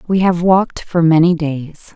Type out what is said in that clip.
We have walked for many days.